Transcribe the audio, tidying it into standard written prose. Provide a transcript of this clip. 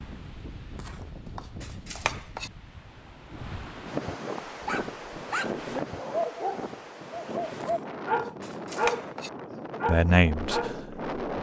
Their names